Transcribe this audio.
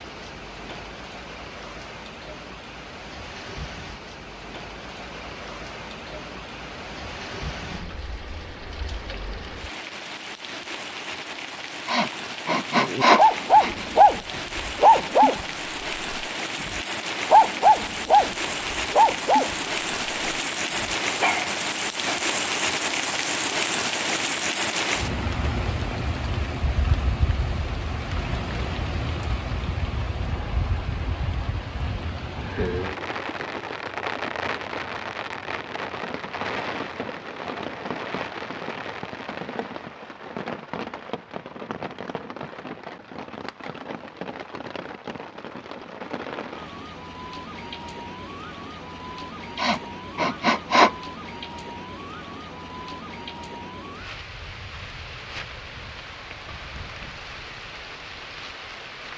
(no speech)